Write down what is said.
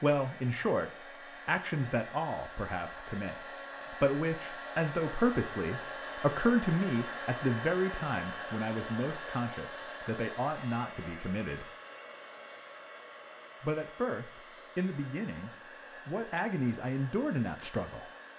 Well, in short, actions that all, perhaps, commit, but which, as though purposely, occurred to me at the very time when I was most conscious that they ought not to be committed. But at first, in the beginning, what agonies I endured in that struggle!